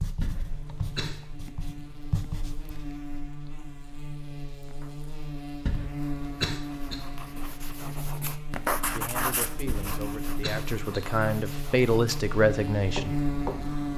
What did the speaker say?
He handed their feelings over to the actors with a kind of fatalistic resignation.